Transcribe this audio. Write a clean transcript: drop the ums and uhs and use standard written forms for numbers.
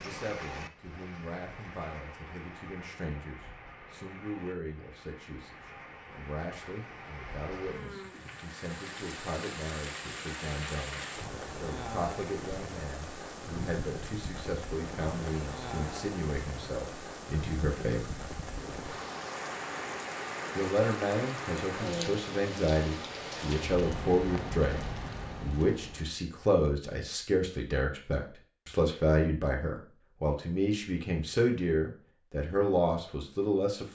to several to whom wrath and violence had hitherto been strangers, soon grew weary of such usage, and rashly, and without a witness, consented to a private marriage with Sir John Jones, a profligate young man, who had but too successfully found means to insinuate himself into her favour. Your letter, madam, has opened a source of anxiety to which I look forward with dread, and which, to see closed, I scarcely dare expect. Less valued by her, while to me she became so dear that her loss was little less